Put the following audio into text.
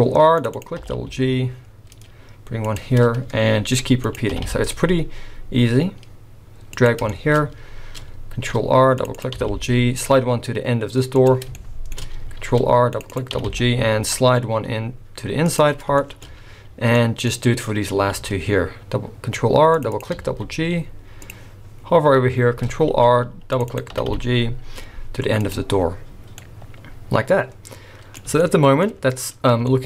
R, double click, double G, bring one here, and just keep repeating. So it's pretty easy. Drag one here, Control R, double click, double G, slide one to the end of this door, Control R, double click, double G, and slide one in to the inside part, and just do it for these last two here. Control R, double click, double G, hover over here, Control R, double click, double G to the end of the door, like that. So at the moment, that's looking